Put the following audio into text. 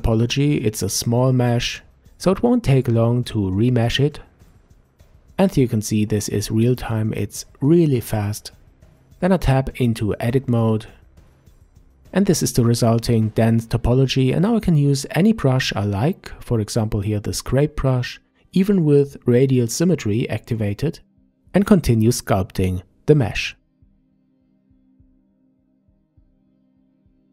Apology, it's a small mesh, so it won't take long to remesh it. And you can see this is real time, it's really fast. Then I tap into edit mode. And this is the resulting dense topology, and now I can use any brush I like, for example here the scrape brush, even with radial symmetry activated, and continue sculpting the mesh.